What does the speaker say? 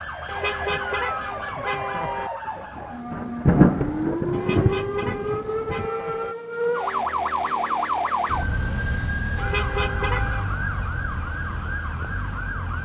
(no speech)